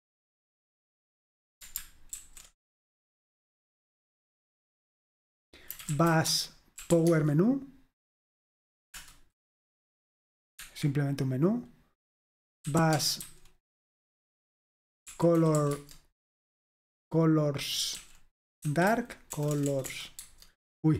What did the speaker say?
Vas Power Menú, simplemente un menú. Vas Colors Dark,